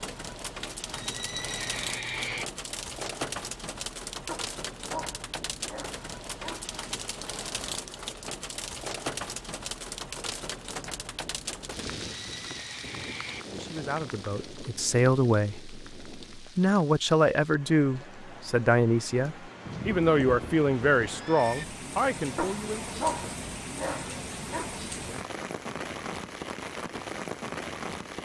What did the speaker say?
She was out of the boat. It sailed away. "Now what shall I ever do?" said Dionysia. "Even though you are feeling very strong, I can pull you in."